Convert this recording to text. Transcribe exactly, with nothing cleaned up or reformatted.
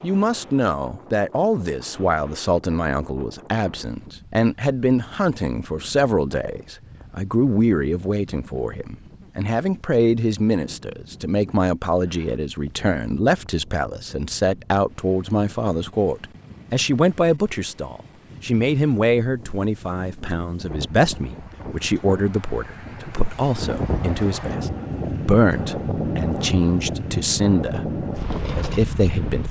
You must know that all this while the sultan my uncle was absent, and had been hunting for several days, I grew weary of waiting for him, and having prayed his ministers to make my apology at his return, left his palace and set out towards my father's court. As she went by a butcher's stall, she made him weigh her twenty-five pounds of his best meat, which she ordered the porter to put also into his basket, burnt and changed to cinder, as if they had been